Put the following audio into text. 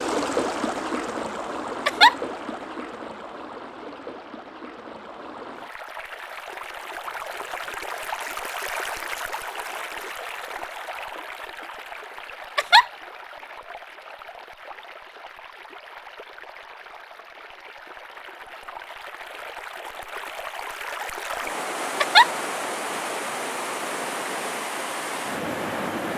(no speech)